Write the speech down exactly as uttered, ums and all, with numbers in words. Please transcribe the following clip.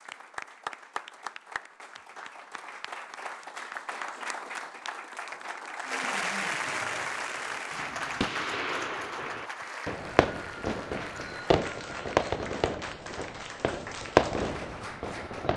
(no speech)